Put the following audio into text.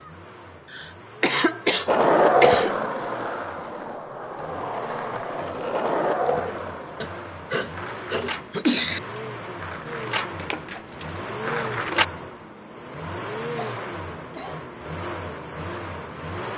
(no speech)